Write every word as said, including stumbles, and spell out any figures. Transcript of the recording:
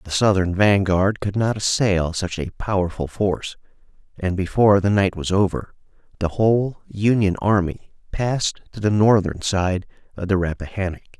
The Southern vanguard could not assail such a powerful force, and before the night was over, the whole Union army passed to the northern side of the Rappahannock.